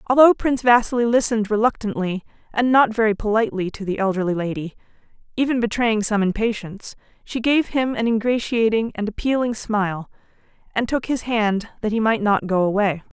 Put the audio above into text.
Although Prince Vasily listened reluctantly, and not very politely to the elderly lady, even betraying some impatience, she gave him an ingratiating and appealing smile, and took his hand that he might not go away.